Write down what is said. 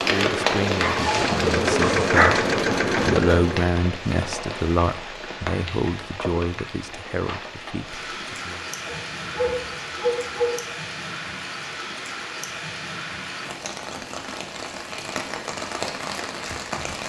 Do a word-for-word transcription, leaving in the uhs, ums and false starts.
The low round nest of the lark may hold the joy that is to herald the feast.